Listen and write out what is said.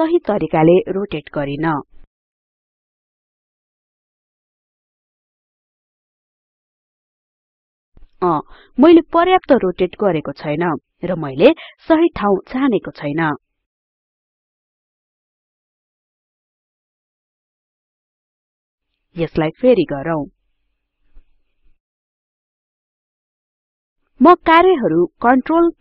सही तरिकाले रोटेट गरिन मैले पर्याप्त रोटेट गरेको छैन र मैले सही ठाउँ छानेको छैन यसलाई फेरि गरौँ म कार्यहरु कन्ट्रोल